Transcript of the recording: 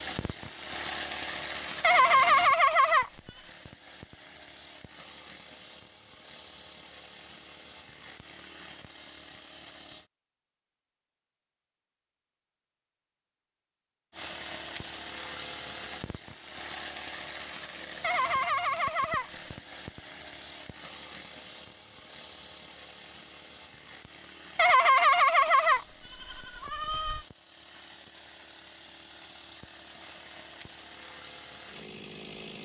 (no speech)